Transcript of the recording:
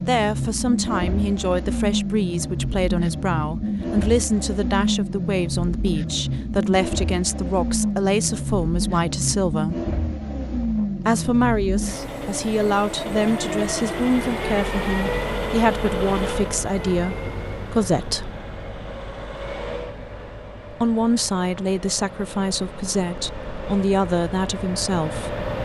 There, for some time, he enjoyed the fresh breeze which played on his brow, and listened to the dash of the waves on the beach that left against the rocks a lace of foam as white as silver. As for Marius, as he allowed them to dress his wounds and care for him, he had but one fixed idea: Cosette. On one side lay the sacrifice of Cosette, on the other that of himself.